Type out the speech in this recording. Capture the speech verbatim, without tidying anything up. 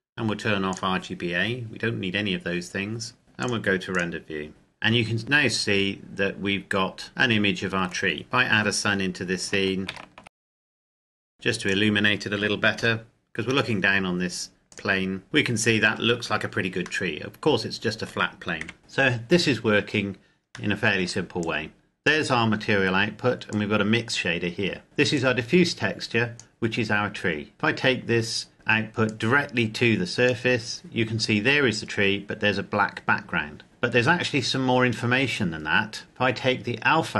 and we'll turn off R G B A. We don't need any of those things. And we'll go to render view. And you can now see that we've got an image of our tree. If I add a sun into this scene, just to illuminate it a little better, because we're looking down on this plane, we can see that looks like a pretty good tree. Of course, it's just a flat plane. So this is working in a fairly simple way. There's our material output, and we've got a mix shader here. This is our diffuse texture, which is our tree. If I take this output directly to the surface, you can see there is the tree, but there's a black background. But there's actually some more information than that. If I take the alpha